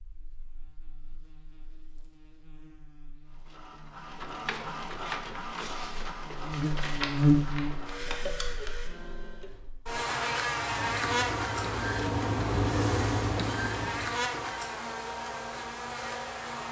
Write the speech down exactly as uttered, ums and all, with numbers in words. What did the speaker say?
(no speech)